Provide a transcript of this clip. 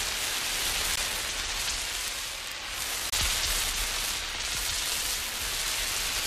(no speech)